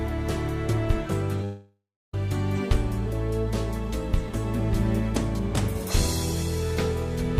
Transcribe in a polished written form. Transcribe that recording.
(no speech)